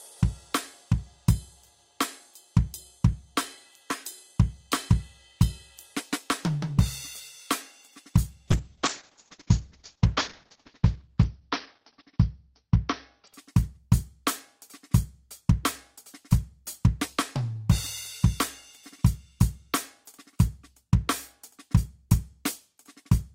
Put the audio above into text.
(no speech)